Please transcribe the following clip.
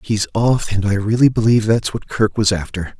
He's off, and I really believe that's what Kirk was after.